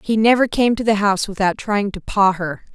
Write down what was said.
He never came to the house without trying to paw her.